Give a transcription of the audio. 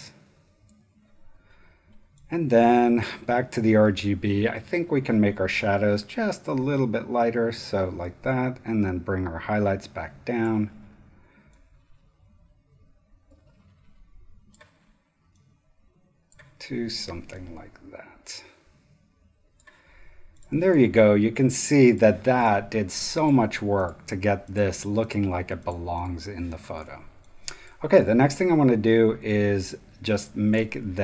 And then back to the RGB, I think we can make our shadows just a little bit lighter, so like that, and then bring our highlights back down. To something like that. And there you go. You can see that that did so much work to get this looking like it belongs in the photo. Okay, the next thing I want to do is just make